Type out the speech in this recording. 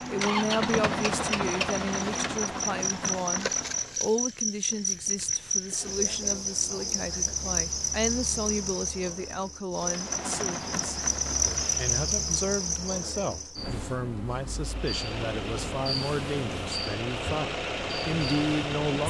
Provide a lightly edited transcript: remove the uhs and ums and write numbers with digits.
It will now be obvious to you that in a mixture of clay with lime, all the conditions exist for the solution of the silicated clay and the solubility of the alkaline silicates. And having observed myself, confirmed my suspicion that it was far more dangerous than you thought. Indeed, no longer